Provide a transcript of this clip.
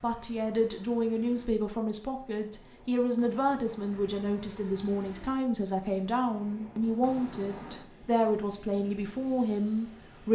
But," he added, drawing a newspaper from his pocket, "here is an advertisement which I noticed in this morning's Times as I came down." He wanted. There it was plainly before him.